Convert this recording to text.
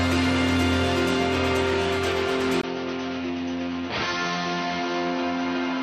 (no speech)